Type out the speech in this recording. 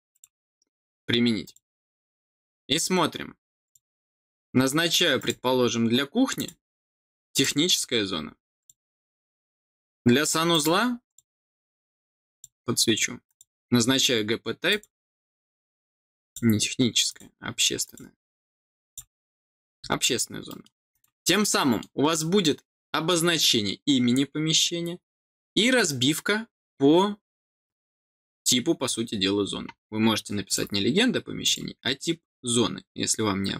применить. И смотрим. Назначаю, предположим, для кухни техническая зона. Для санузла подсвечу. Назначаю GP-type. Не техническая, а общественная. Общественная зона. Тем самым у вас будет обозначение имени помещения и разбивка по типу, по сути дела, зоны. Вы можете написать не легенда помещений, а тип зоны, если вам необходимо.